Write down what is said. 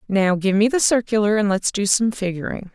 Now give me the circular and let's do some figuring.